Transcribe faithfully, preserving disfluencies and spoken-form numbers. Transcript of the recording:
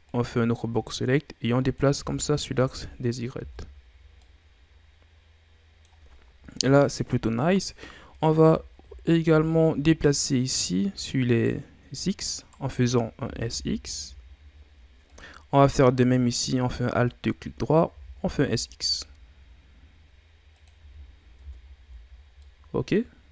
On fait un autre box select et on déplace comme ça sur l'axe des Y. Et là, c'est plutôt nice. On va également déplacer ici sur les X en faisant un S X. On va faire de même ici, on fait un Alt clic droit, on fait un S X. Ok.